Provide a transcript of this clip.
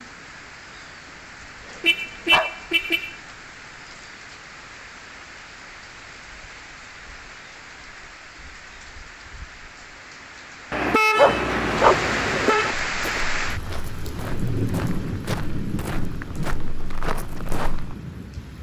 (no speech)